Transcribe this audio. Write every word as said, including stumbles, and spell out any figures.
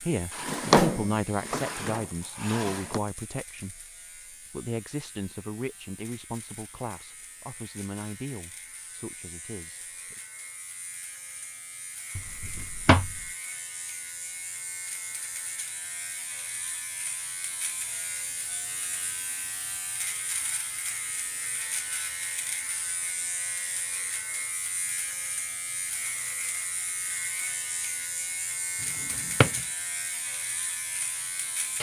Here, the people neither accept guidance nor require protection, but the existence of a rich and irresponsible class offers them an ideal, such as it is.